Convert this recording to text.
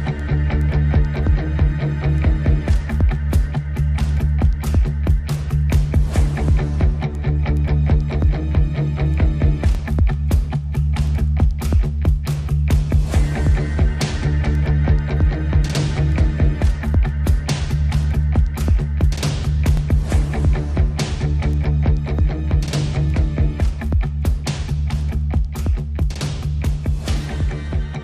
(no speech)